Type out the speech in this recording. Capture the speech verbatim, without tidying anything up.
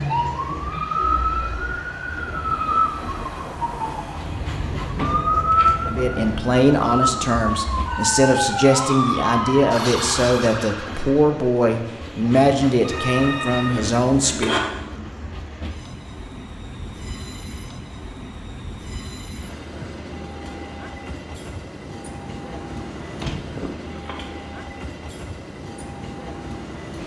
It in plain, honest terms, instead of suggesting the idea of it so that the poor boy imagined it came from his own spirit.